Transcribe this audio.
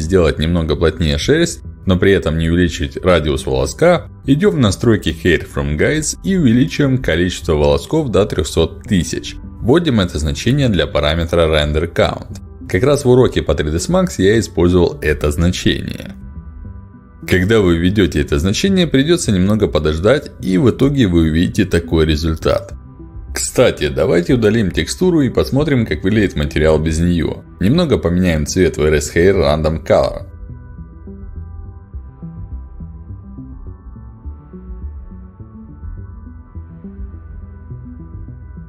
сделать немного плотнее шерсть, но при этом не увеличить радиус волоска, идем в настройки Hair from Guides и увеличиваем количество волосков до 300 тысяч. Вводим это значение для параметра Render Count. Как раз в уроке по 3ds Max я использовал это значение. Когда вы введете это значение, придется немного подождать, и в итоге вы увидите такой результат. Кстати, давайте удалим текстуру и посмотрим, как выглядит материал без нее. Немного поменяем цвет в RS Hair Random Color.